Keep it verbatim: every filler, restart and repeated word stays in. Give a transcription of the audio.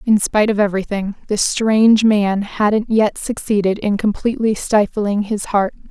In spite of everything, this strange man hadn't yet succeeded in completely stifling his heart.